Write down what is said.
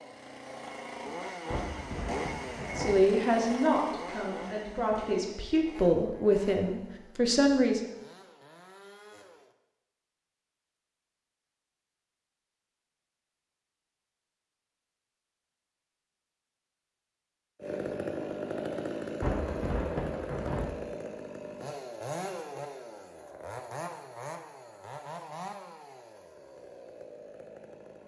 Lee has not come and brought his pupil with him for some reason.